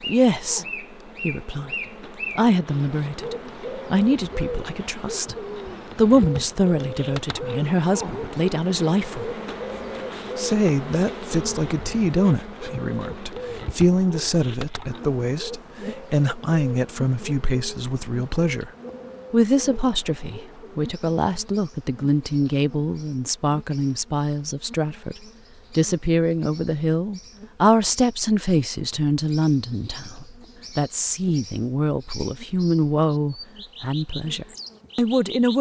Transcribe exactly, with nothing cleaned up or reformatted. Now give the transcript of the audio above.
"Yes," he replied. "I had them liberated. I needed people I could trust. The woman is thoroughly devoted to me, and her husband would lay down his life for me." "Say, that fits like a T, don't it?" he remarked, feeling the set of it at the waist and eyeing it from a few paces with real pleasure. With this apostrophe, we took a last look at the glinting gables and sparkling spires of Stratford. Disappearing over the hill, our steps and faces turned to London town, that seething whirlpool of human woe and pleasure. I would, in a